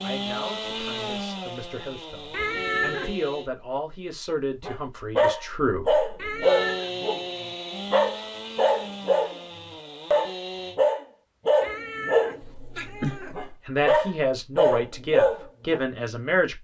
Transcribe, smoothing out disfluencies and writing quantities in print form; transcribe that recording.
I acknowledge the kindness of Mr. Hearthstone, and feel that all he asserted to Humphrey is true. And that he has no right to give, given as a marriage